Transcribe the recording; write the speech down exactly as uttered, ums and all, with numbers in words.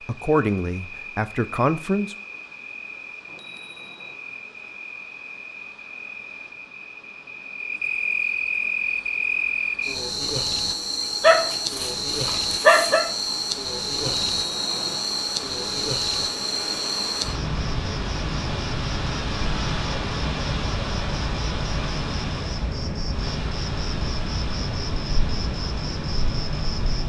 Accordingly, after conference